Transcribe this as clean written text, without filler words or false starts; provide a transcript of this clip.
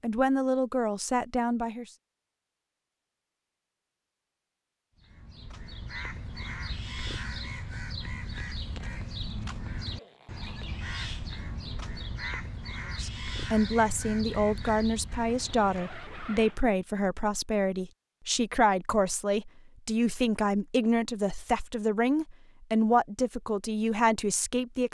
And when the little girl sat down by her and blessing the old gardener's pious daughter, they prayed for her prosperity. She cried coarsely, "Do you think I'm ignorant of the theft of the ring, and what difficulty you had to escape the